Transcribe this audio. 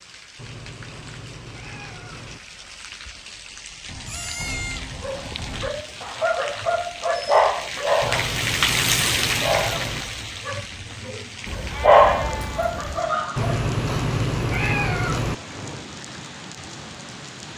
(no speech)